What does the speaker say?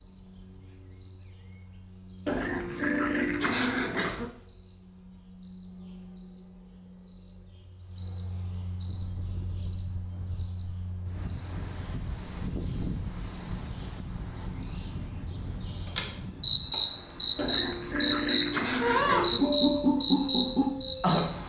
(no speech)